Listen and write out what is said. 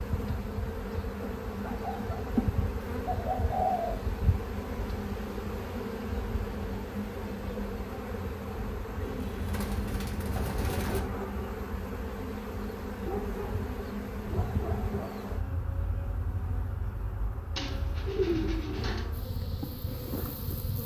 (no speech)